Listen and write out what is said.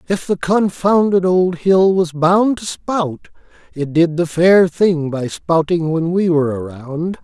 If the confounded old hill was bound to spout, it did the fair thing by spouting when we were around.